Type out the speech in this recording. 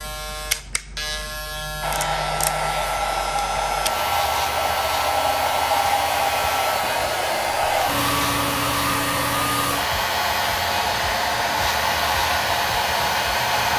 (no speech)